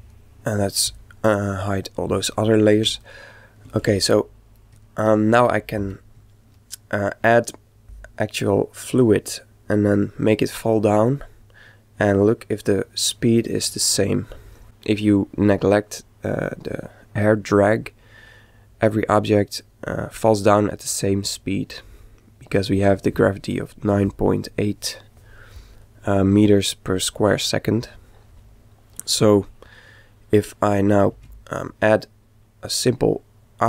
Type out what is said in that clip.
And let's hide all those other layers. Okay, so now I can add actual fluid and then make it fall down and look if the speed is the same. If you neglect the hair drag, every object falls down at the same speed, because we have the gravity of 9.8 meters per square second. So if I now add a simple